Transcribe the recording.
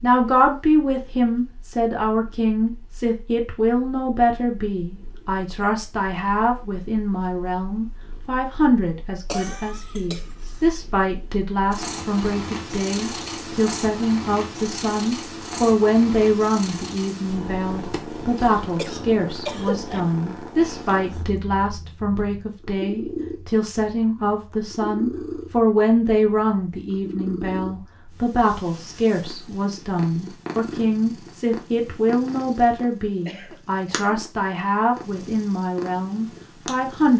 "Now God be with him," said our king, "sith it will no better be. I trust I have within my realm 500 as good as he." This fight did last from break of day till setting of the sun, for when they rung the evening bell, the battle scarce was done. This fight did last from break of day till setting of the sun, for when they rung the evening bell, the battle scarce was done. For king, sith it will no better be, I trust I have within my realm 500